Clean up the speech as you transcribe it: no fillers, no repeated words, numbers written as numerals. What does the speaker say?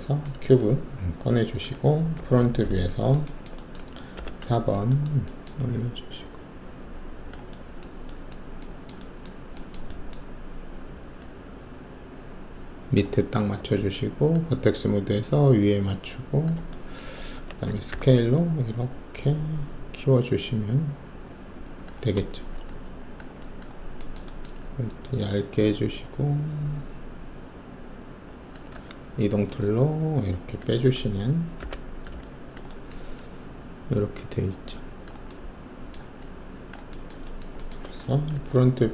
그래서 큐브 꺼내주시고 프론트 뷰에서 4번 올려주시고 밑에 딱 맞춰주시고 버텍스 모드에서 위에 맞추고 그 다음에 스케일로 이렇게 키워주시면 되겠죠. 얇게 해주시고 이동 툴로 이렇게 빼주시면 이렇게 되어 있죠. 그래서 프론트